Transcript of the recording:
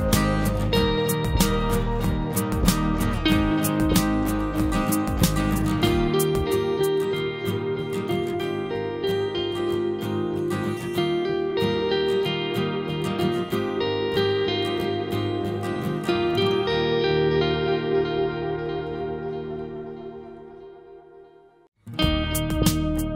(no speech)